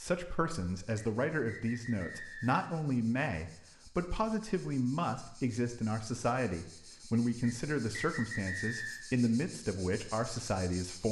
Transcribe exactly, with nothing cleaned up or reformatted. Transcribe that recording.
Such persons as the writer of these notes not only may, but positively must exist in our society when we consider the circumstances in the midst of which our society is formed.